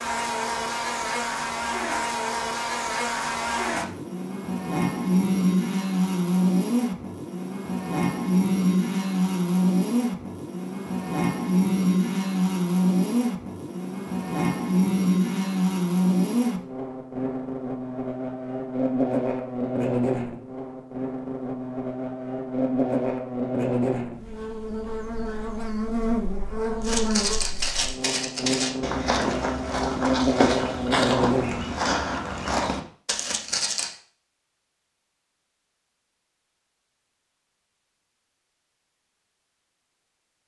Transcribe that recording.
(no speech)